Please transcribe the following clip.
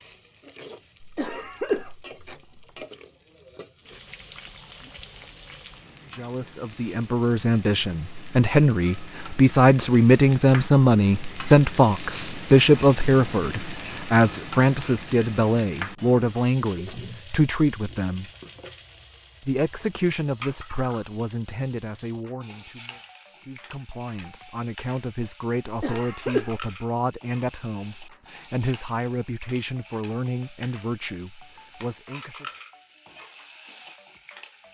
Jealous of the emperor's ambition, and Henry, besides remitting them some money, sent Fox, Bishop of Hereford, as Francis did Bellay, Lord of Langley, to treat with them. The execution of this prelate was intended as a warning to his compliance on account of his great authority both abroad and at home, and his high reputation for learning and virtue was